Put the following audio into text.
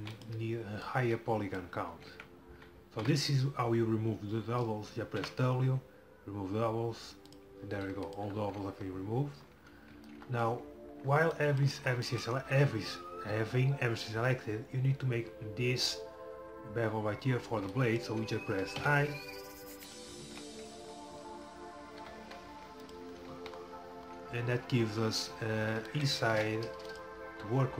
higher polygon count. So this is how you remove the doubles. You press W, remove doubles, and there we go, all doubles have been removed. Now, while everything selected, you need to make this bevel right here for the blade, so we just press I. And that gives us each side to work